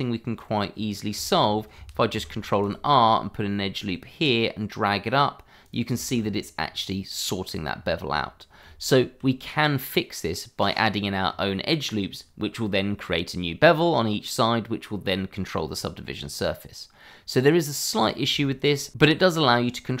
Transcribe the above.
we can quite easily solve. If I just Control and R and put an edge loop here and drag it up, you can see that it's actually sorting that bevel out. So we can fix this by adding in our own edge loops, which will then create a new bevel on each side, which will then control the subdivision surface. So there is a slight issue with this, but it does allow you to control